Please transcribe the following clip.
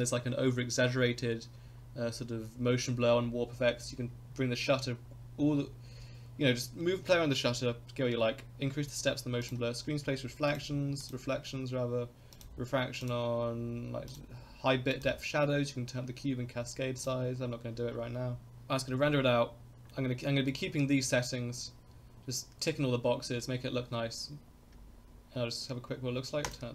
There's like an over-exaggerated sort of motion blur on warp effects. You can bring the shutter just move play around the shutter, scale you like, increase the steps of the motion blur, screen space refraction on like high bit depth shadows. You can turn up the cube and cascade size. I'm not going to do it right now. I'm just going to render it out. I'm going to be keeping these settings, just ticking all the boxes, make it look nice. And I'll just have a quick what it looks like.